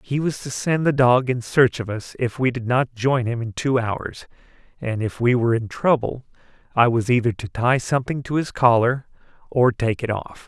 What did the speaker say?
He was to send the dog in search of us if we did not join him in 2 hours, and if we were in trouble, I was either to tie something to his collar or take it off.